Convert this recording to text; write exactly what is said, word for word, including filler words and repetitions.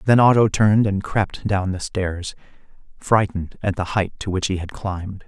Then Otto turned and crept down the stairs, frightened at the height to which he had climbed.